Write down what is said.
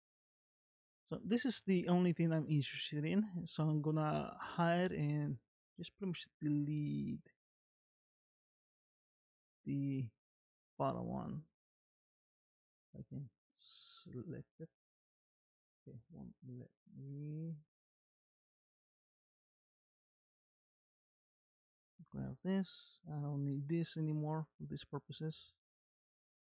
So this is the only thing I'm interested in. So I'm gonna hide and just pretty much delete the bottom one. I can select it. Okay, let me grab this. I don't need this anymore for these purposes.